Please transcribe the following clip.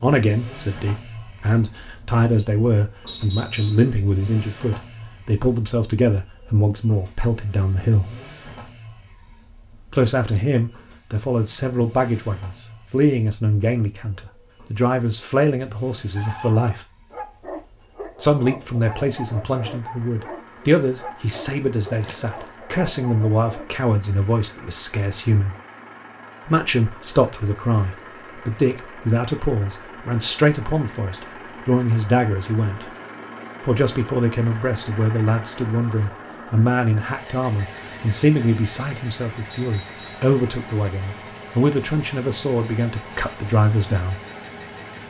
"On again," said Dick; and, tired as they were, and Matcham limping with his injured foot, they pulled themselves together and once more pelted down the hill. Close after him there followed several baggage waggons, fleeing at an ungainly canter, the drivers flailing at the horses as if for life. Some leaped from their places and plunged into the wood. The others he sabred as they sat, cursing them the while for cowards in a voice that was scarce human. Matcham stopped with a cry, but Dick, without a pause, ran straight upon the forester, drawing his dagger as he went. For just before they came abreast of where the lads stood wondering, a man in hacked armour, and seemingly beside himself with fury, overtook the waggon, and with the truncheon of a sword began to cut the drivers down.